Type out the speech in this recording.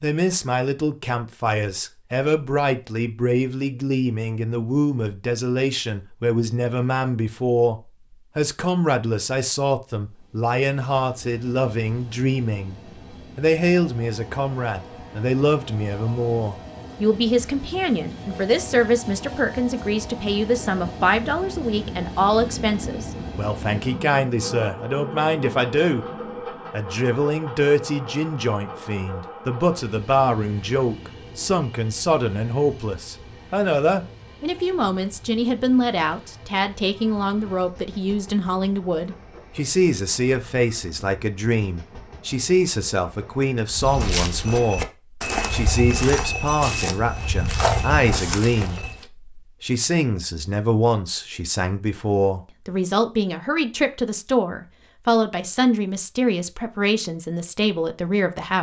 They miss my little camp-fires, ever brightly, bravely gleaming in the womb of desolation where was never man before. As comradeless I sought them, lion-hearted, loving, dreaming. And they hailed me as a comrade, and they loved me evermore. You will be his companion, and for this service, Mr. Perkins agrees to pay you the sum of $5 a week and all expenses. Well, thank you kindly, sir. I don't mind if I do. A drivelling, dirty gin-joint fiend, the butt of the barroom joke, sunken, sodden, and hopeless. Another. In a few moments, Ginny had been let out, Tad taking along the rope that he used in hauling the wood. She sees a sea of faces like a dream. She sees herself a queen of song once more. She sees lips part in rapture, eyes agleam. She sings as never once she sang before. The result being a hurried trip to the store, followed by sundry mysterious preparations in the stable at the rear of the house.